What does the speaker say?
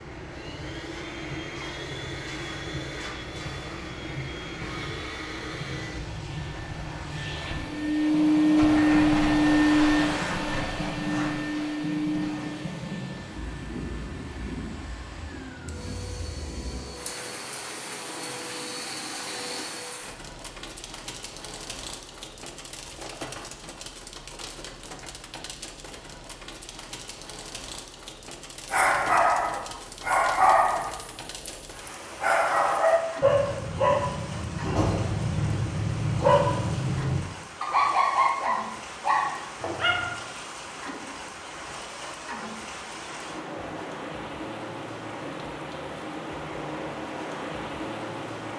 (no speech)